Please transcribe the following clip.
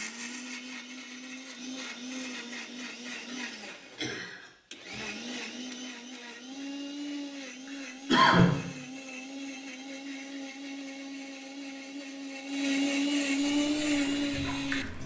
(no speech)